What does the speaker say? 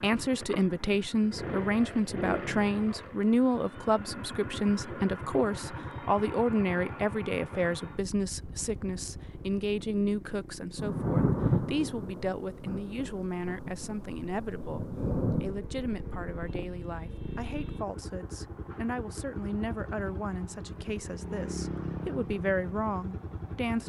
answers to invitations, arrangements about trains, renewal of club subscriptions, and of course, all the ordinary, everyday affairs of business, sickness, engaging new cooks, and so forth. These will be dealt with in the usual manner as something inevitable, a legitimate part of our daily life. I hate falsehoods, and I will certainly never utter one in such a case as this. It would be very wrong. Dan